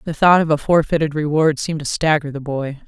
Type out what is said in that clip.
The thought of a forfeited reward seemed to stagger the boy.